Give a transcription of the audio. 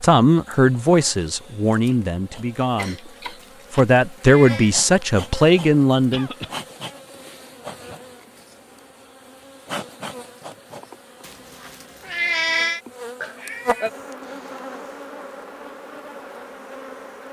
Some heard voices warning them to be gone, for that there would be such a plague in London